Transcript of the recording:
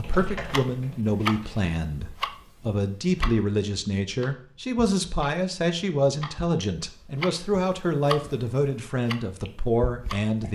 A perfect woman, nobly planned. Of a deeply religious nature, she was as pious as she was intelligent, and was throughout her life the devoted friend of the poor and